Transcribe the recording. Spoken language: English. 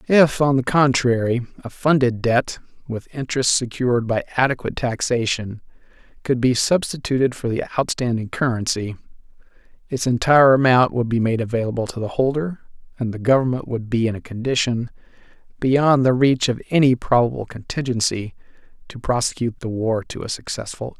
If, on the contrary, a funded debt with interest secured by adequate taxation could be substituted for the outstanding currency, its entire amount would be made available to the holder, and the government would be in a condition beyond the reach of any probable contingency to prosecute the war to a successful